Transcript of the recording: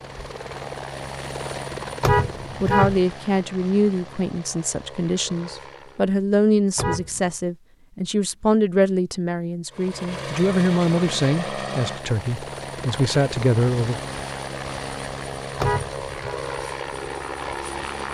would hardly have cared to renew the acquaintance in such conditions, but her loneliness was excessive, and she responded readily to Marian's greeting. "Did you ever hear my mother sing?" asked Turkey, as we sat together over